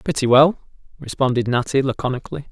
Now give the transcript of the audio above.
"Pretty well," responded Natty laconically.